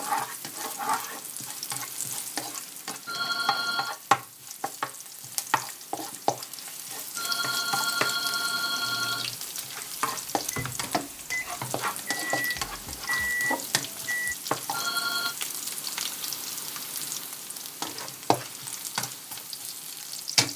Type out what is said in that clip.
(no speech)